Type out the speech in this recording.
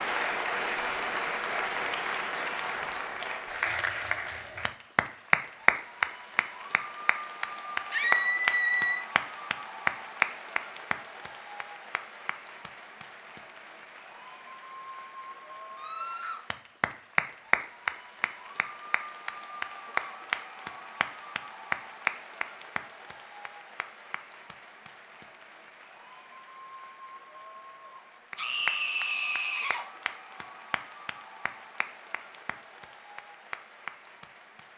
(no speech)